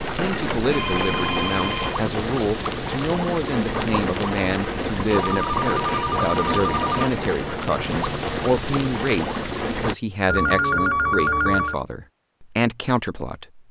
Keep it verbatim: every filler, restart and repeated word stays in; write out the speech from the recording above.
cling to political liberty amounts, as a rule, to no more than the claim of a man to live in a parish without observing sanitary precautions or paying rates because he had an excellent great-grandfather. And counterplot.